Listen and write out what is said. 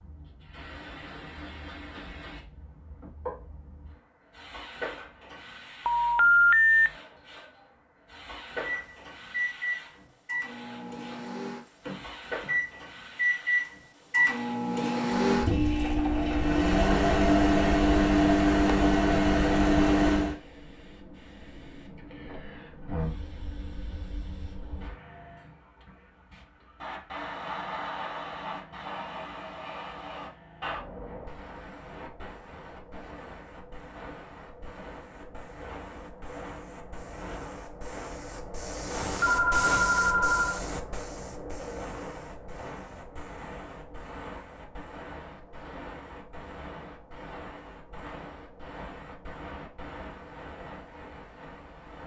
(no speech)